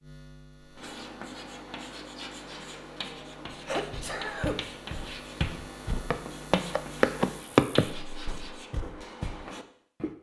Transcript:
(no speech)